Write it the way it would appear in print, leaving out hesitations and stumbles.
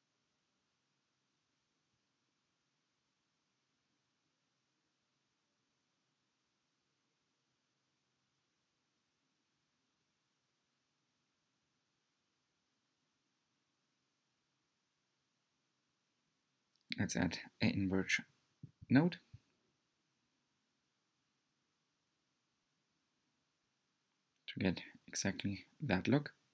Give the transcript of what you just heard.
Let's add an invert node. To get exactly that look.